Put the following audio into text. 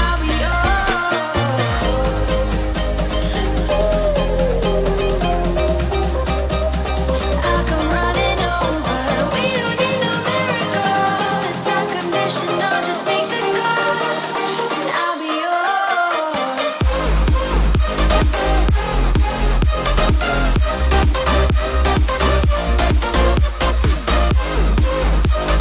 (no speech)